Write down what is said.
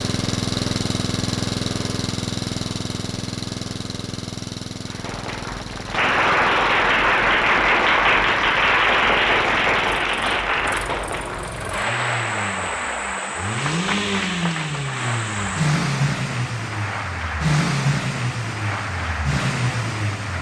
(no speech)